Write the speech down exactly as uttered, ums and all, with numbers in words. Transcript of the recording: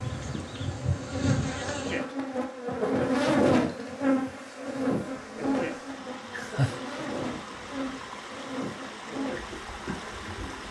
(no speech)